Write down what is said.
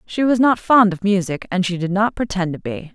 She was not fond of music, and she did not pretend to be.